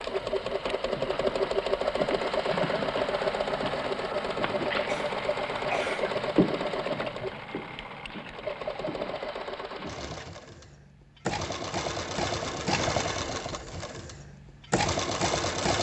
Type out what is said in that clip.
(no speech)